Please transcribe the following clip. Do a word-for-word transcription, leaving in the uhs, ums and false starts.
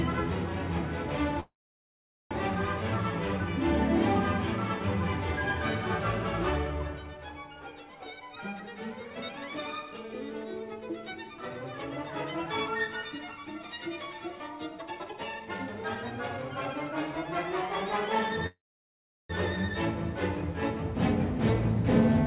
(no speech)